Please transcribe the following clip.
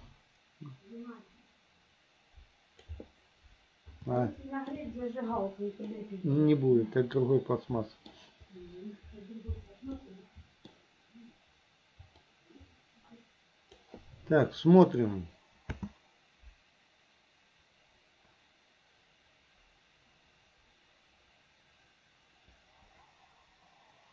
Нагреть зажигалку. Не будет, это другой пластмасс. Так, смотрим.